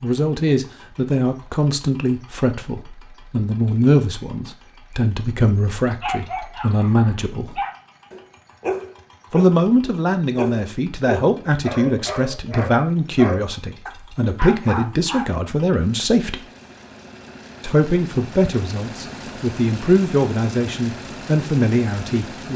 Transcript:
The result is that they are constantly fretful, and the more nervous ones tend to become refractory and unmanageable. From the moment of landing on their feet, their whole attitude expressed devouring curiosity and a pig-headed disregard for their own safety. Hoping for better results with the improved organisation and familiarity